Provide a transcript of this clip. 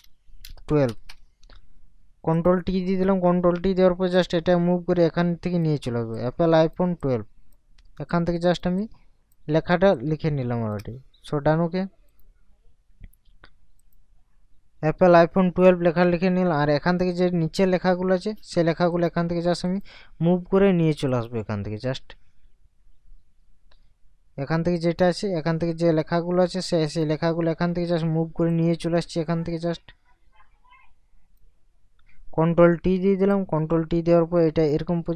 12 control T দিয়ে দিলাম control T দেওয়ার পর জাস্ট এটা মুভ করে এখান থেকে নিয়ে চলে আসবো অ্যাপল আইফোন 12 এখান থেকে জাস্ট আমি লেখাটা লিখে নিলাম অলরেডি সো ডান ওকে অ্যাপল আইফোন 12 লেখা লিখে নিলাম আর এখান থেকে যে নিচে লেখাগুলো আছে সেই লেখাগুলো এখান থেকে জাস্ট আমি মুভ করে নিয়ে চলে আসবো এখান থেকে জাস্ট এখান থেকে যেটা আছে এখান থেকে যে লেখাগুলো আছে সেই লেখাগুলো এখান থেকে জাস্ট মুভ করে নিয়ে চলে আসছি এখান থেকে জাস্ট কন্ট্রোল টি দিয়ে দিলাম কন্ট্রোল টি দেওয়ার পর এটা এরকম